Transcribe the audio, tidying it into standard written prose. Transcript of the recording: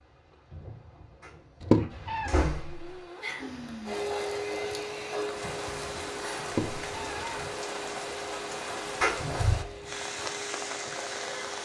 (no speech)